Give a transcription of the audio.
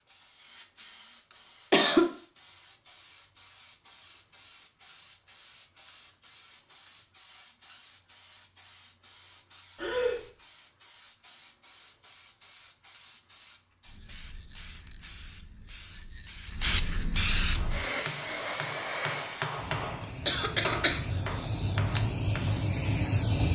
(no speech)